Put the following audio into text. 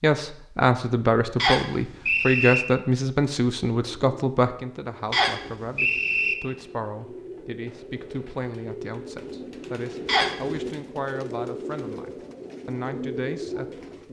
Yes, answered the barrister boldly, for he guessed that Mrs. Bensusan would scuttle back into the house like a rabbit to its burrow, did he speak too plainly at the outset. That is, I wish to inquire about a friend of mine, and 90 days at